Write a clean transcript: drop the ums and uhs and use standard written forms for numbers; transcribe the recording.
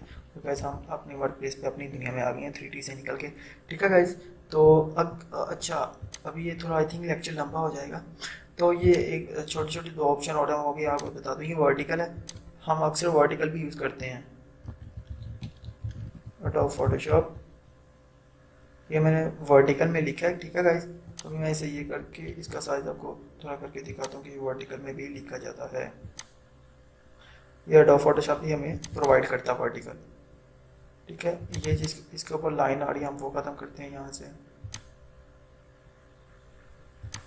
तो गाइस हम अपनी वर्क प्लेस पे अपनी दुनिया में आ गए हैं 3D से निकल के। ठीक है गाइस, तो अब अच्छा अभी ये थोड़ा आई थिंक लेक्चर लंबा हो जाएगा, तो ये एक छोटे छोटे 2 ऑप्शन और हो गए, आपको बता दूँ। ये वर्टिकल है, हम अक्सर वर्टिकल भी यूज़ करते हैं। एडोब फोटोशॉप, ये मैंने वर्टिकल में लिखा है। ठीक है गाइस, तो मैं ऐसे ये करके इसका साइज आपको थोड़ा करके दिखाता हूँ कि वर्टिकल में भी लिखा जाता है। ये एडोब फोटोशॉप भी हमें प्रोवाइड करता है वर्टिकल। ठीक है, ये इसके ऊपर लाइन आ रही है, हम वो ख़त्म करते हैं यहाँ से।